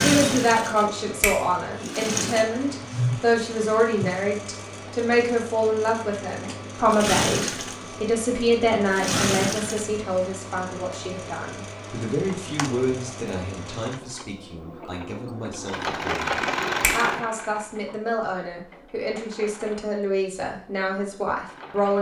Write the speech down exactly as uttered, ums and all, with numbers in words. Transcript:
She was without conscience or honour, determined, though she was already married, to make her fall in love with him. Tom obeyed. He disappeared that night, and later Sissy told his father what she had done. With the very few words that I had time for speaking, I governed myself accordingly. Hardhouse thus met the mill owner, who introduced him to Louisa, now his wife, rolling